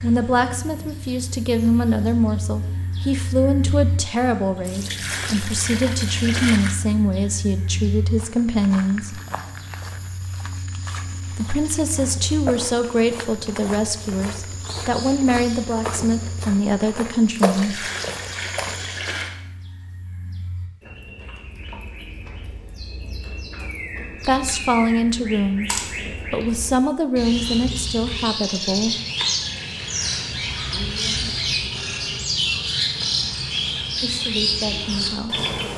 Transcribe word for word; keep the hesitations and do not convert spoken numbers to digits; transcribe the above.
When the blacksmith refused to give him another morsel, he flew into a terrible rage and proceeded to treat him in the same way as he had treated his companions. The princesses too were so grateful to the rescuers that one married the blacksmith and the other the countryman. Fast falling into ruins, but with some of the rooms in it still habitable, is the leaf back in the house.